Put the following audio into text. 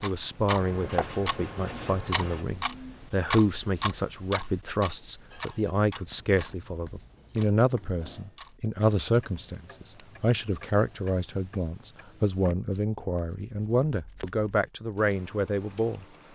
They were sparring with their forefeet like fighters in the ring, their hooves making such rapid thrusts that the eye could scarcely follow them. In another person, in other circumstances, I should have characterized her glance as one of inquiry and wonder. We'll go back to the range where they were born.